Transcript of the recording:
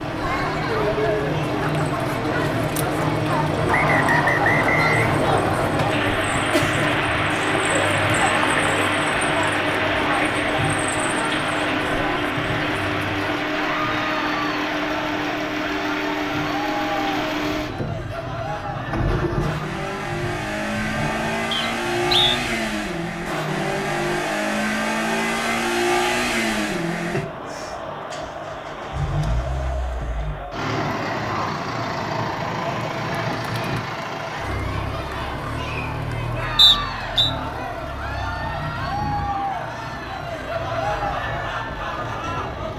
(no speech)